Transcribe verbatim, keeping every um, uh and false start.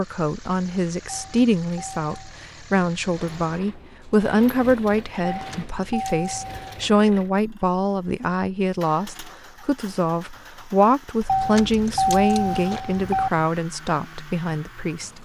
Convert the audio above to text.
coat on his exceedingly stout, round-shouldered body, with uncovered white head and puffy face showing the white ball of the eye he had lost, Kutuzov walked with plunging, swaying gait into the crowd and stopped behind the priest.